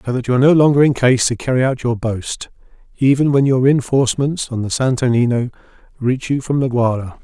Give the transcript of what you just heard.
so that you are no longer in case to carry out your boast, even when your reinforcements on the Santo Nino reach you from La Guardia.